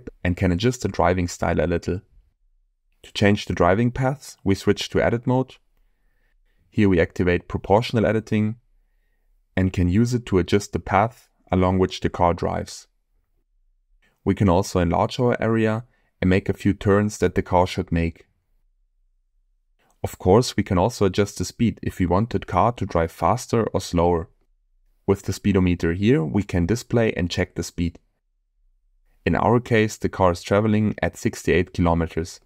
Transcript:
and can adjust the driving style a little. To change the driving paths, we switch to edit mode. Here we activate proportional editing and can use it to adjust the path along which the car drives. We can also enlarge our area and make a few turns that the car should make. Of course, we can also adjust the speed if we want the car to drive faster or slower. With the speedometer here, we can display and check the speed. In our case, the car is traveling at 68 kilometers.